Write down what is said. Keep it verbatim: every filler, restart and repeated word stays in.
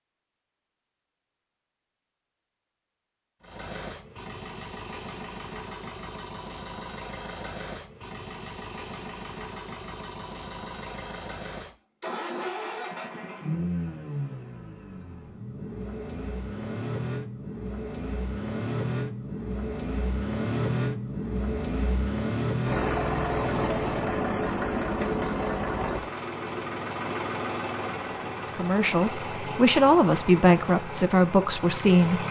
Commercial. We should all of us be bankrupts if our books were seen.